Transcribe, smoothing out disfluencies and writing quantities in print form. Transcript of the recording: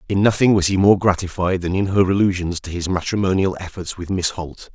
In nothing was he more gratified than in her allusions to his matrimonial efforts with Miss Holt,